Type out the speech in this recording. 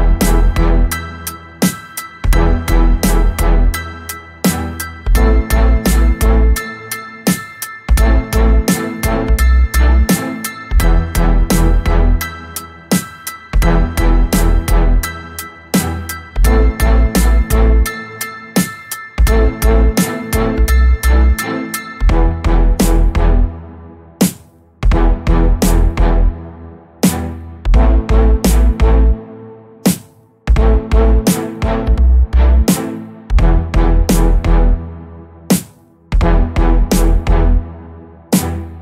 (no speech)